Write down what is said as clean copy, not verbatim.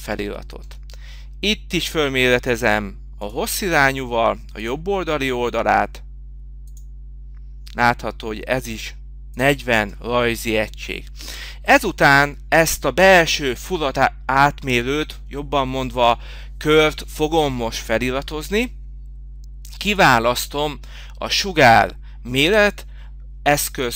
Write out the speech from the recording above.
feliratot. Itt is fölméretezem a hosszirányúval a jobb oldali oldalát. Látható, hogy ez is 40 rajzi egység. Ezután ezt a belső furat átmérőt, jobban mondva kört fogom most feliratozni. Kiválasztom a sugár méret eszköz